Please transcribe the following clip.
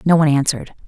No one answered.